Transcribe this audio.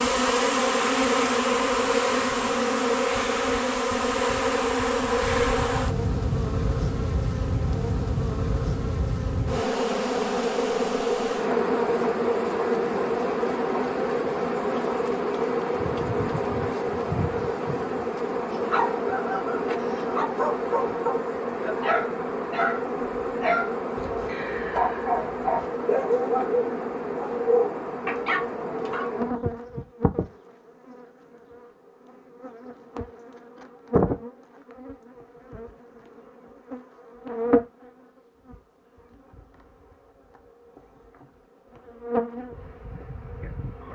(no speech)